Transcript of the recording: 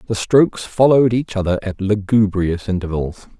The strokes followed each other at lugubrious intervals.